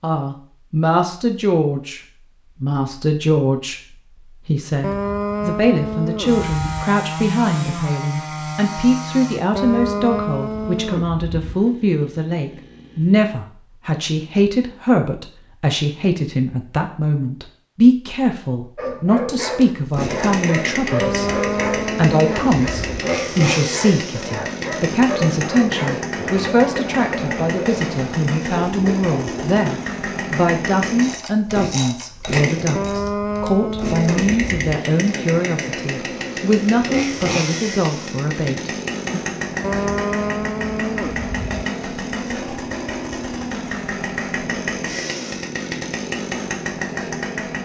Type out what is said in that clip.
Master George, Master George," he said. The bailiff and the children crouched behind the paling, and peeped through the outermost dog hole, which commanded a full view of the lake. Never had she hated Herbert as she hated him at that moment. "Be careful not to speak of our family troubles, and I promise you shall see, Kitty." The captain's attention was first attracted by the visitor whom he found in the room. There, by dozens and dozens, were the ducks, caught by means of their own curiosity, with nothing but a little dog for a bait.